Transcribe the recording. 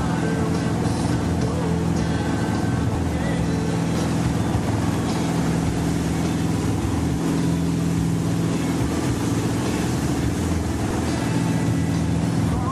(no speech)